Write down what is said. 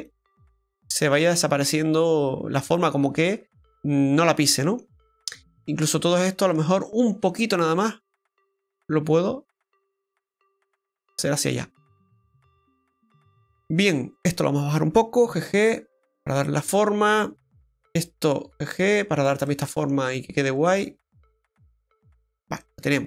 se vaya desapareciendo la forma, como que no la pise, ¿no? Incluso todo esto, a lo mejor un poquito nada más, lo puedo hacer hacia allá. Bien, esto lo vamos a bajar un poco, GG, para darle la forma. Esto, GG, para dar también esta forma y que quede guay. Vale, lo tenemos.